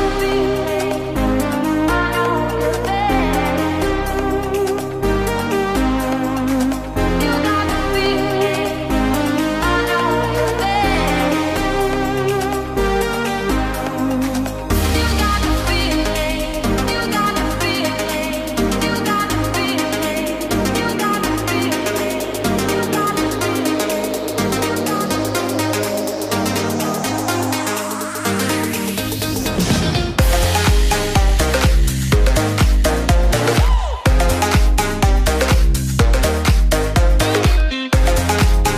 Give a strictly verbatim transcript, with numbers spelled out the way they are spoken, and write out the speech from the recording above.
(no speech)